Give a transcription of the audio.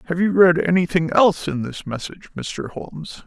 Have you read anything else in this message, Mr. Holmes?